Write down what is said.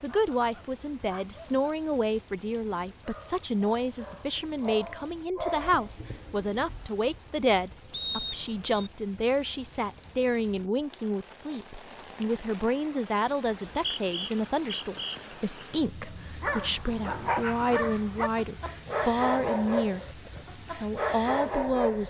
The good wife was in bed, snoring away for dear life, but such a noise as the fisherman made coming into the house was enough to wake the dead. Up she jumped, and there she sat staring and winking with sleep, and with her brains as addled as a duck's eggs in a thunderstorm. The ink, which spread out wider and wider, far and near, till all below was